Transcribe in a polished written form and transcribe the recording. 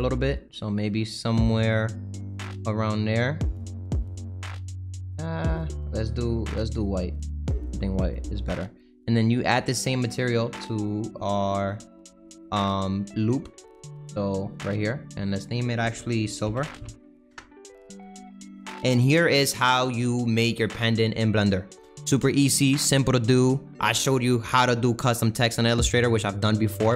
a little bit. So maybe somewhere around there. Let's do white. I think white is better. And then you add the same material to our loop. So right here, and let's name it actually silver. And here is how you make your pendant in Blender. Super easy, simple to do. I showed you how to do custom text in Illustrator, which I've done before.